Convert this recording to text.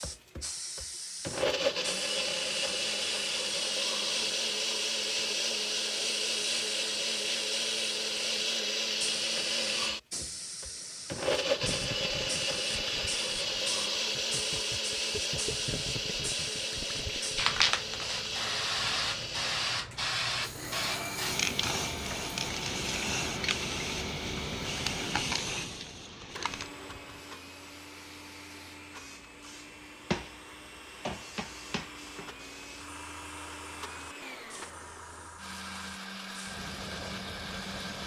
(no speech)